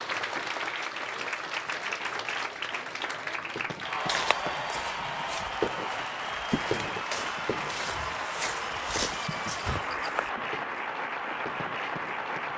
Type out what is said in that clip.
(no speech)